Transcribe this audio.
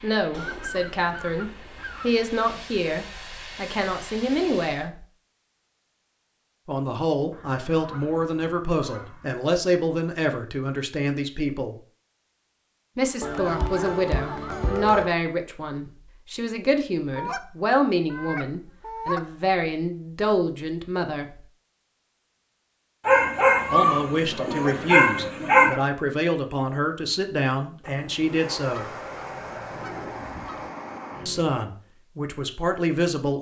"No," said Catherine, "he is not here. I cannot see him anywhere." On the whole, I felt more than ever puzzled, and less able than ever to understand these people. Mrs. Thorpe was a widow, and not a very rich one. She was a good humoured, well meaning woman, and a very indulgent mother. Alma wished to refuse, but I prevailed upon her to sit down, and she did so. The sun, which was partly visible